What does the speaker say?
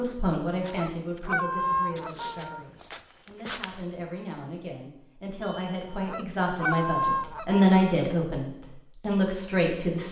postpone what I fancied would prove a disagreeable discovery. And this happened every now and again until I had quite exhausted my budget, and then I did open it and looked straight to the